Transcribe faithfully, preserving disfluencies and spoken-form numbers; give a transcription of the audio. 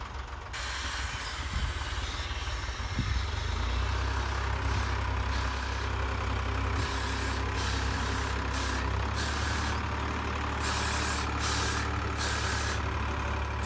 (no speech)